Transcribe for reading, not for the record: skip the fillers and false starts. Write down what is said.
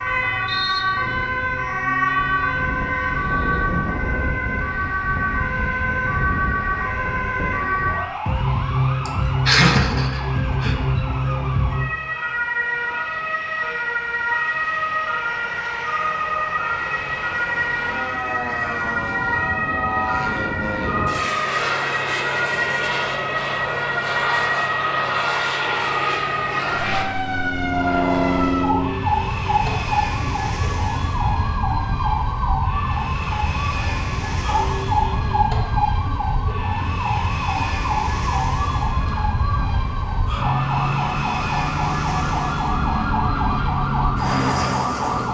(no speech)